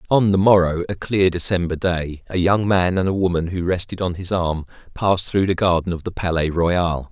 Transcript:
On the morrow, a clear December day, a young man and a woman who rested on his arm passed through the garden of the Palais Royal.